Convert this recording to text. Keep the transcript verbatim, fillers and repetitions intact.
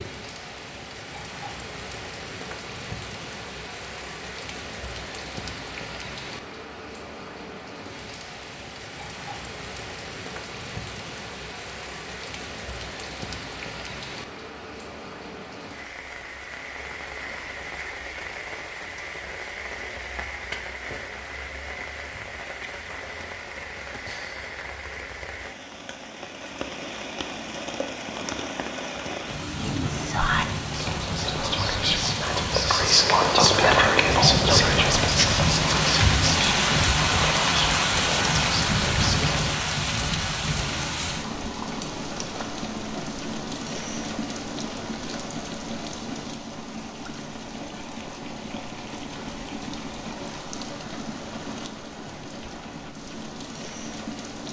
(no speech)